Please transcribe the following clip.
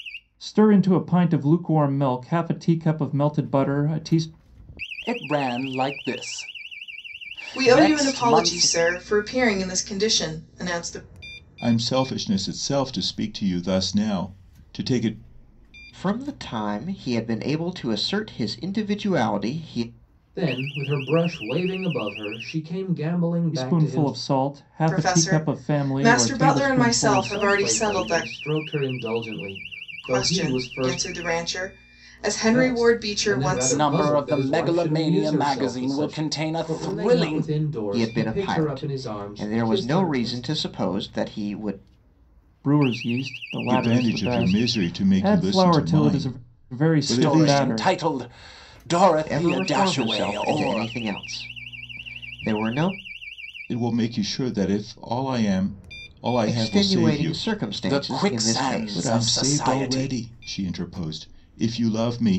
Stir into a pint of lukewarm milk half a teacup of melted butter, a teaspoon... It ran like this. We owe you an apology, sir, for appearing in this condition, announced the... I'm selfishness itself to speak to you thus now, to take it... From the time he had been able to assert his individuality, he... Then, with her brush waving above her, she came gamboling back to him. A spoonful of salt, half a teacup of family... Master Butler and myself have already settled that... Stroked her indulgently. Question, answered the rancher. As Henry Ward Beecher once... The number of the Megalomania magazine will contain a thrilling... He had been a pirate, and there was no reason to suppose that he would... Brewer's yeast, the latter is the best. Of your misery to make add you listen flour to mine. It is a very still batter. Entitled Dorothea Dashaway or anything else. There were no... It will make you sure that if all I am... All I have will save you. Circumstances the quicksands in this case. But I'm saved already, she interposed. If you love me...